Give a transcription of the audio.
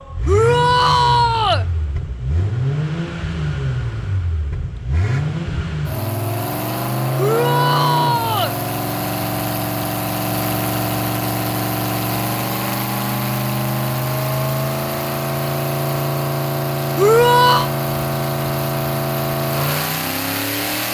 (no speech)